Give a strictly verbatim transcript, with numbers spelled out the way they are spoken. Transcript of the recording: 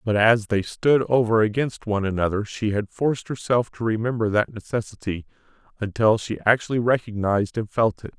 But as they stood over against one another, she had forced herself to remember that necessity until she actually recognized and felt it.